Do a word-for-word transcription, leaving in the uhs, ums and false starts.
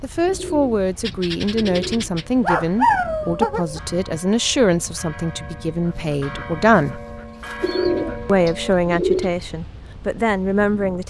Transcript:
The first four words agree in denoting something given or deposited as an assurance of something to be given, paid, or done. Way of showing agitation, but then remembering the